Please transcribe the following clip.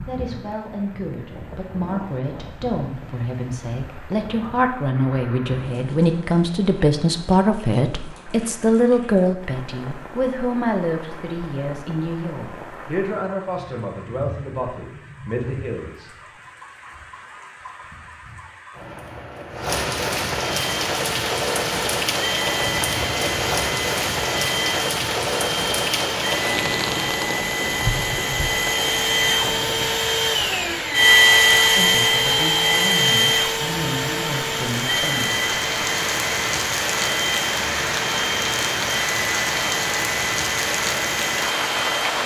That is well and good, but Margaret, don't, for heaven's sake, let your heart run away with your head when it comes to the business part of it. It's the little girl Betty, with whom I lived 3 years in New York. Deirdre and her foster mother dwelt in the bothy, mid the hills.